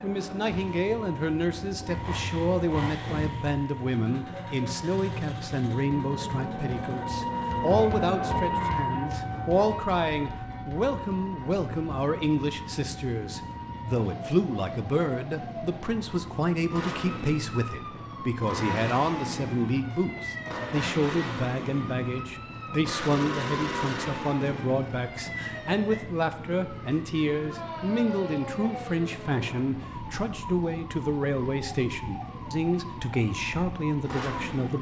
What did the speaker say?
When Miss Nightingale and her nurses stepped ashore, they were met by a band of women in snowy caps and rainbow-striped petticoats, all with outstretched hands, all crying, "Welcome, welcome, our English sisters!" Though it flew like a bird, the prince was quite able to keep pace with it, because he had on the 7-league boots. They shouldered bag and baggage, they swung the heavy trunks up on their broad backs, and with laughter and tears, mingled in true French fashion, trudged away to the railway station, to gaze sharply in the direction of the